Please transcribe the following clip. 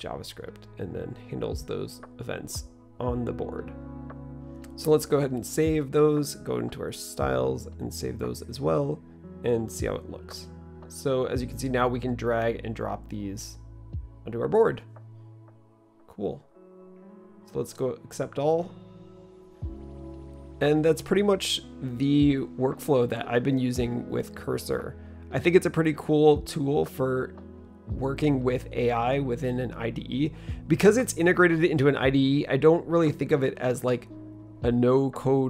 JavaScript and then handles those events on the board. So let's go ahead and save those, go into our styles and save those as well and see how it looks. So as you can see now, we can drag and drop these onto our board. Cool. So let's go accept all. And that's pretty much the workflow that I've been using with Cursor. I think it's a pretty cool tool for working with AI within an IDE. Because it's integrated into an IDE, I don't really think of it as like a no-code